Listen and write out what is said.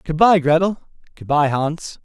Goodbye, Gretel. Goodbye, Hans.